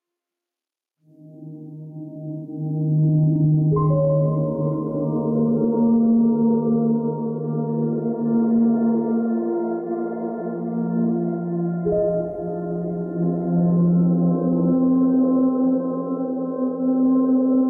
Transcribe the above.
(no speech)